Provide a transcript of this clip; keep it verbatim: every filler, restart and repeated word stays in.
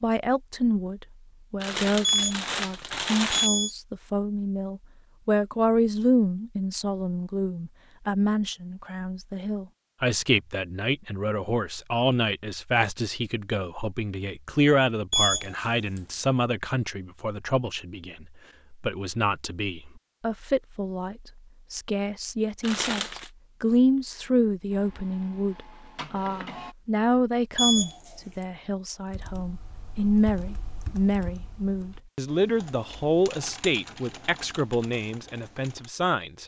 By Elkton Wood, where gurgling flood compels the foamy mill, where quarries loom in solemn gloom, a mansion crowns the hill. I escaped that night and rode a horse all night as fast as he could go, hoping to get clear out of the park and hide in some other country before the trouble should begin. But it was not to be. A fitful light, scarce yet in sight, gleams through the opening wood. Ah, now they come to their hillside home, in merry, merry mood. Is littered the whole estate with execrable names and offensive signs.